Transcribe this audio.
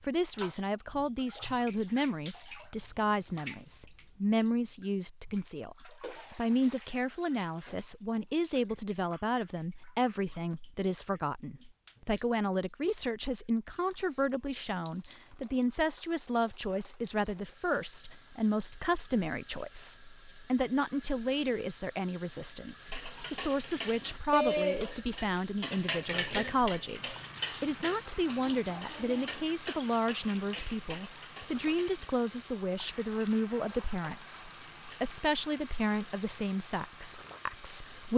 For this reason, I have called these childhood memories disguised memories, memories used to conceal. By means of careful analysis, one is able to develop out of them everything that is forgotten. Psychoanalytic research has incontrovertibly shown that the incestuous love choice is rather the first and most customary choice, and that not until later is there any resistance, the source of which probably is to be found in the individual's psychology. It is not to be wondered at that in the case of a large number of people, the dream discloses the wish for the removal of the parents, especially the parent of the same sex,